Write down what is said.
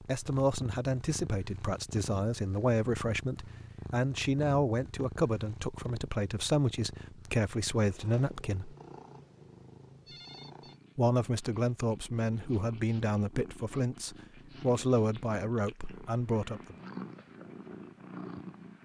Esther Mawson had anticipated Pratt's desires in the way of refreshment, and she now went to a cupboard and took from it a plate of sandwiches, carefully swathed in a napkin. One of Mr. Glenthorpe's men, who had been down the pit for flints, was lowered by a rope and brought up.